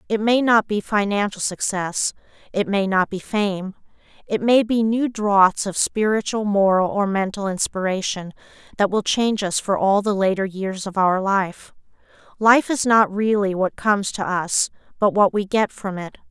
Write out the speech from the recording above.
It may not be financial success. It may not be fame. It may be new draughts of spiritual, moral, or mental inspiration that will change us for all the later years of our life. Life is not really what comes to us, but what we get from it.